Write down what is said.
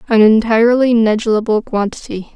an entirely negligible quantity.